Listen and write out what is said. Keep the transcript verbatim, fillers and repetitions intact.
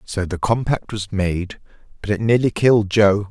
So the compact was made, but it nearly killed Joe.